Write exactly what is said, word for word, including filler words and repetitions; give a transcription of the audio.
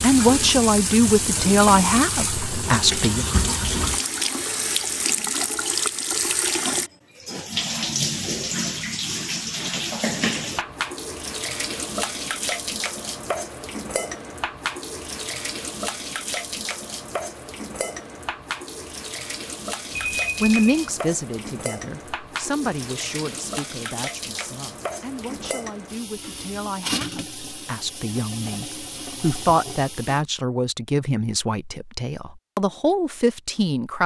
"And what shall I do with the tail I have?" asked Peter. When the minks visited together, somebody was sure to speak of the bachelor's love. "And what shall I do with the tail I have?" asked the young mink, who thought that the bachelor was to give him his white-tipped tail. The whole fifteen cried